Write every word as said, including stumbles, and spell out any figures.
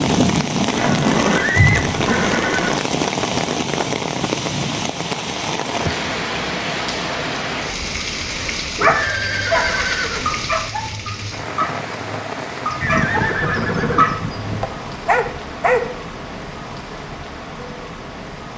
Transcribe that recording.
(no speech)